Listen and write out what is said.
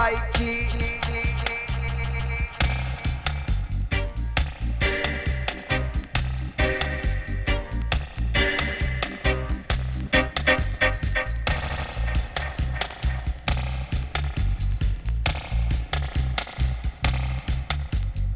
(no speech)